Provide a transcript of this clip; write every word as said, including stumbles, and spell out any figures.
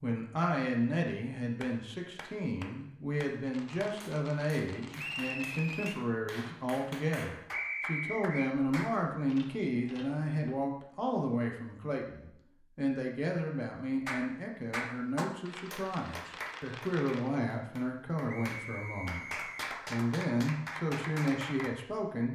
When I and Nettie had been sixteen, we had been just of an age and contemporaries altogether. She told them in a marveling key that I had walked all the way from Clayton, and they gathered about me and echoed her notes of surprise, her queer little laugh, and her color went for a moment. And then, so soon as she had spoken,